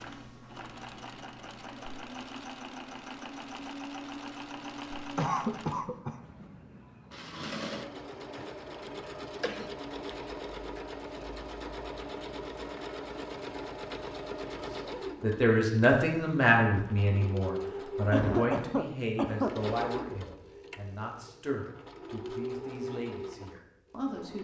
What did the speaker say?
that there is nothing the matter with me anymore, but I'm going to behave as though I were ill, and not stir, to please these ladies here. Well, those who